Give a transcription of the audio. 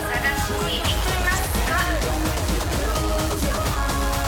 (no speech)